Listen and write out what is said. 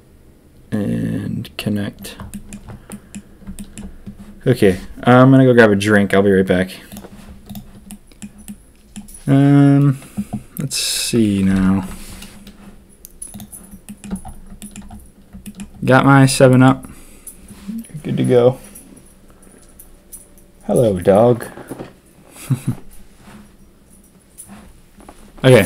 and connect. Okay, I'm gonna go grab a drink. I'll be right back. Let's see now. Got my 7-Up. Good to go. Hello, dog. Okay,